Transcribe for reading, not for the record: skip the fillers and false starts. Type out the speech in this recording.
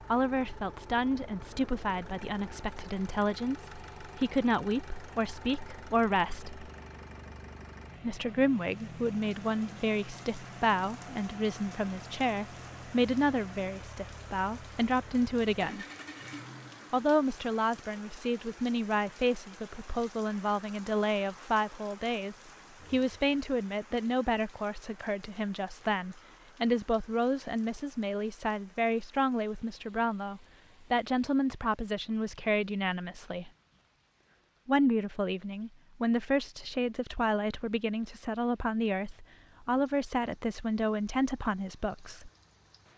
Oliver felt stunned and stupefied by the unexpected intelligence. He could not weep, or speak, or rest. Mr. Grimwig, who had made one very stiff bow and risen from his chair, made another very stiff bow and dropped into it again. Although Mr. Losberne received with many wry faces a proposal involving a delay of 5 whole days, he was fain to admit that no better course occurred to him just then, and as both Rose and Mrs. Maylie sided very strongly with Mr. Brownlow, that gentleman's proposition was carried unanimously. One beautiful evening, when the first shades of twilight were beginning to settle upon the earth, Oliver sat at this window intent upon his books.